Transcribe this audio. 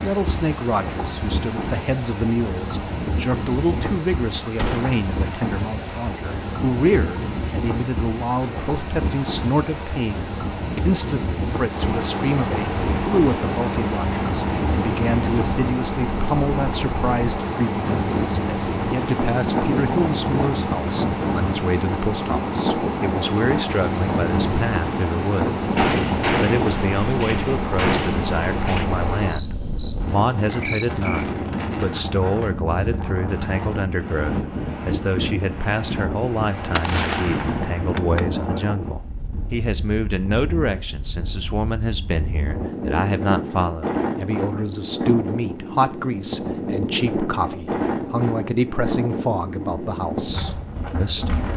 Rattlesnake Rogers, who stood at the heads of the mules, jerked a little too vigorously at the rein of the tender-mouthed Roger, who reared and emitted a loud, protesting snort of pain. Instantly, Fritz, with a scream of pain, flew at the bulky Rogers and began to assiduously pummel that surprised freedman as he had to pass Peter Hillsmore's house on his way to the post office. It was weary struggling by this path through the wood, but it was the only way to approach the desired point by land. Maud hesitated not, but stole or glided through the tangled undergrowth, as though she had passed her whole lifetime in the deep, tangled ways of the jungle. He has moved in no direction since this woman has been here that I have not followed. Heavy odors of stewed meat, hot grease, and cheap coffee hung like a depressing fog about the house.